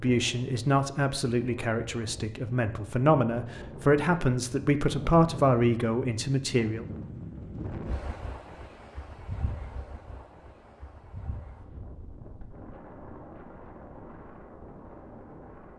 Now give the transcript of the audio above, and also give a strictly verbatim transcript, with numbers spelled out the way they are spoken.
Attribution is not absolutely characteristic of mental phenomena, for it happens that we put a part of our ego into material.